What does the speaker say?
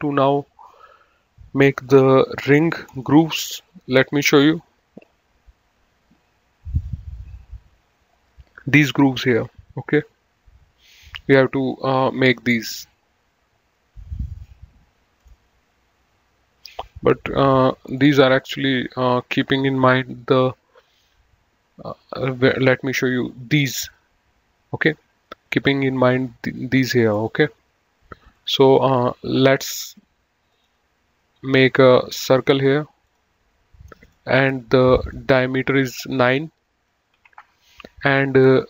to now make the ring grooves. Let me show you these grooves here. Okay, we have to make these, but these are actually keeping in mind the let me show you these. Okay, keeping in mind these here. Okay, so let's make a circle here, and the diameter is 9, and